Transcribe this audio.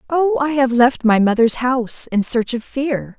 Oh, I have left my mother's house in search of fear.